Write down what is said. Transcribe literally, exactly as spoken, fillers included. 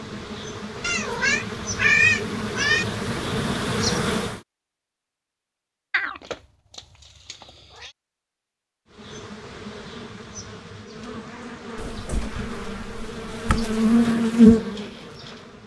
(no speech)